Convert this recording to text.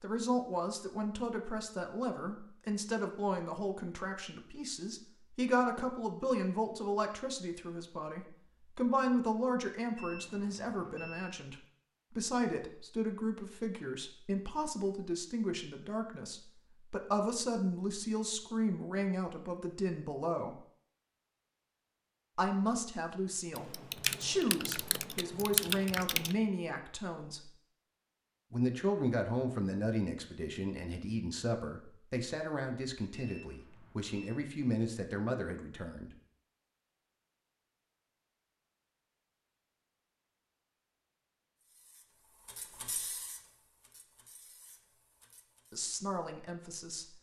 The result was that when Toda pressed that lever, instead of blowing the whole contraption to pieces, he got a couple of billion volts of electricity through his body, combined with a larger amperage than has ever been imagined. Beside it stood a group of figures, impossible to distinguish in the darkness, but of a sudden Lucille's scream rang out above the din below. "I must have Lucille. Choose!" His voice rang out in maniac tones. When the children got home from the nutting expedition and had eaten supper, they sat around discontentedly, wishing every few minutes that their mother had returned. The snarling emphasis,